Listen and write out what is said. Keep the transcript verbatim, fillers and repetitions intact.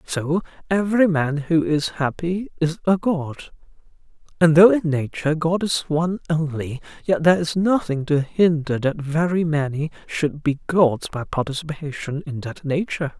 So every man who is happy is a god. And though in nature God is one only, yet there is nothing to hinder that very many should be gods by participation in that nature.